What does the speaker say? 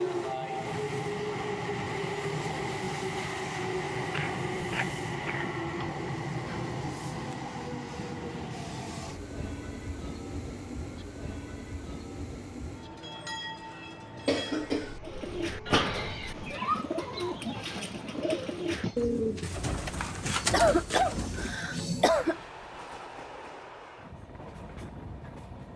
(no speech)